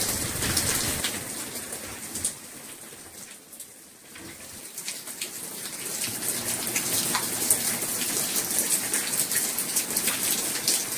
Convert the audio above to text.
(no speech)